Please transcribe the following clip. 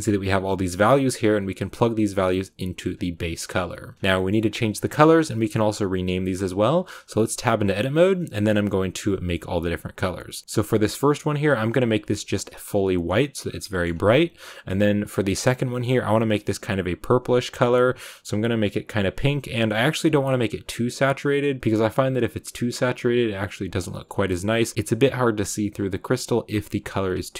See that we have all these values here, and we can plug these values into the base color. Now we need to change the colors, and we can also rename these as well. So let's tab into edit mode, and then I'm going to make all the different colors. So for this first one here, I'm going to make this just fully white, so it's very bright. And then for the second one here, I want to make this kind of a purplish color. So I'm going to make it kind of pink, and I actually don't want to make it too saturated, because I find that if it's too saturated, it actually doesn't look quite as nice. It's a bit hard to see through the crystal if the color is